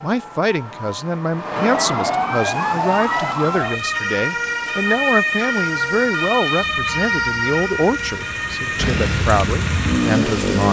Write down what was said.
My fighting cousin and my handsomest cousin arrived together yesterday, and now our family is very well represented in the Old Orchard," said Chebec proudly, and was gone.